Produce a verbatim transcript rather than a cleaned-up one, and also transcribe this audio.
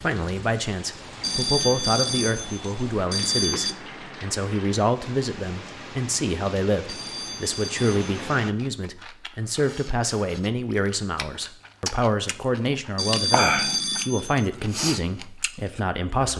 Finally, by chance, Popopo thought of the Earth people who dwell in cities, and so he resolved to visit them and see how they lived. This would surely be fine amusement, and serve to pass away many wearisome hours. For powers of coordination are well developed, you will find it confusing, if not impossible,